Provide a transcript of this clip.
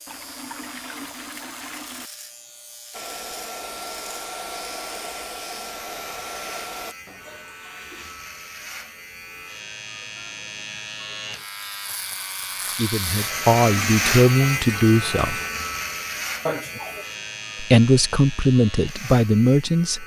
Even had I determined to do so, and was complimented by the merchants